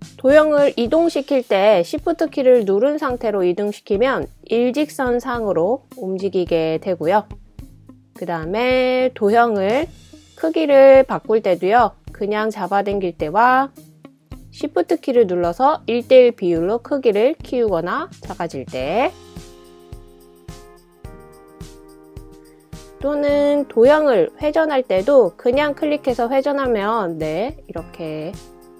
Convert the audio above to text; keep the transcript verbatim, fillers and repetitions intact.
도형을 이동시킬 때 시프트 키를 누른 상태로 이동시키면 일직선상으로 움직이게 되고요. 그 다음에 도형을 크기를 바꿀 때도요, 그냥 잡아당길 때와 시프트 키를 눌러서 일 대 일 비율로 크기를 키우거나 작아질 때, 또는 도형을 회전할 때도 그냥 클릭해서 회전하면 네, 이렇게